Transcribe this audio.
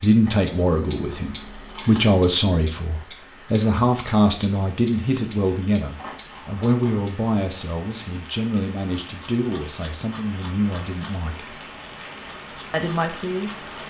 Didn't take Warrigal with him, which I was sorry for, as the half-caste and I didn't hit it well together, and when we were by ourselves he generally managed to do or say something he knew I didn't like. I did my please.